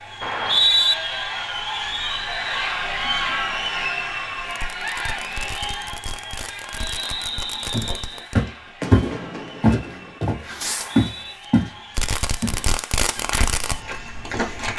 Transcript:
(no speech)